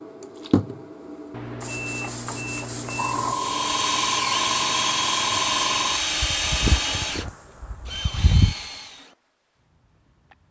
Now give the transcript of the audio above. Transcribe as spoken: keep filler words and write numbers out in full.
(no speech)